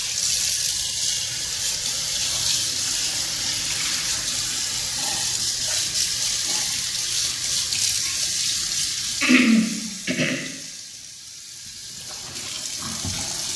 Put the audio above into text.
(no speech)